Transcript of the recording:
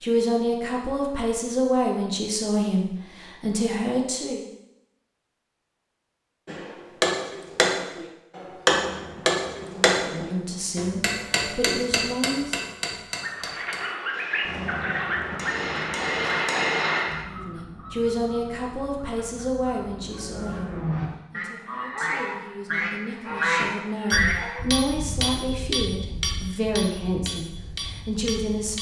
She was only a couple of paces away when she saw him, and to her too, to sing, but it was Mom's. She was only a couple of paces away when she saw him, and to her too he was not the Nicholas she had known, and always slightly feared, very handsome, and she was in a